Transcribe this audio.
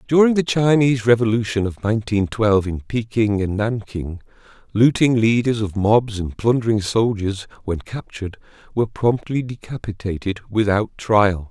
During the Chinese Revolution of 1912 in Peking and Nanking, looting leaders of mobs and plundering soldiers, when captured, were promptly decapitated without trial.